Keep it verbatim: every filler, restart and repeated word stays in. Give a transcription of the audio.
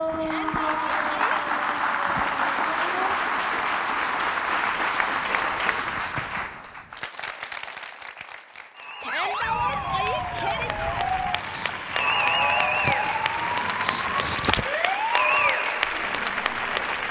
(no speech)